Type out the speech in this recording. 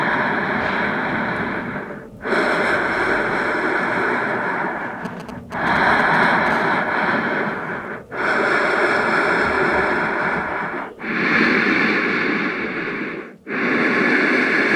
(no speech)